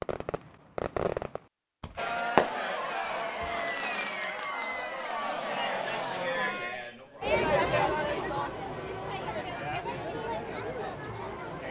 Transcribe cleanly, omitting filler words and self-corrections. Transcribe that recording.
(no speech)